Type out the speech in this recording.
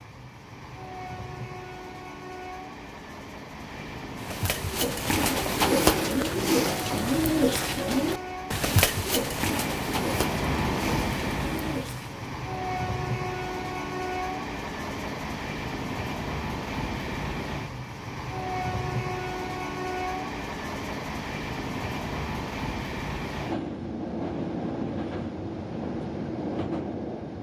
(no speech)